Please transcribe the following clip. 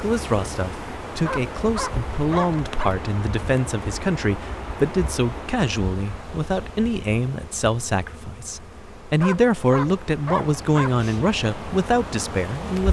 Nicholas Rostov took a close and prolonged part in the defense of his country, but did so casually, without any aim at self-sacrifice. And he therefore looked at what was going on in Russia without despair and with